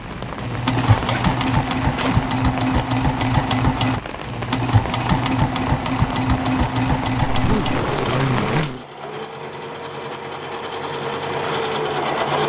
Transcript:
(no speech)